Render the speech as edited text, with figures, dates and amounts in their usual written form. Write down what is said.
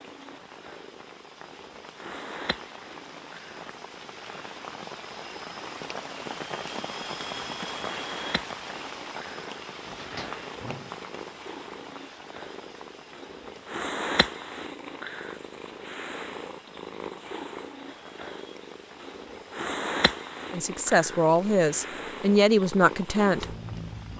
and success were all his, and yet he was not content.